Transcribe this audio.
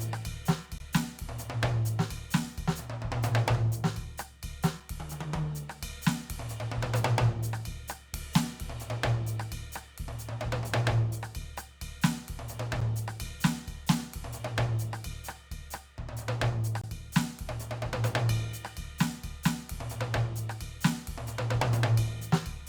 (no speech)